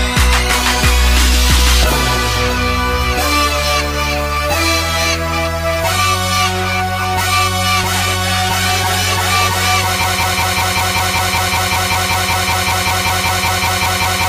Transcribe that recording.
(no speech)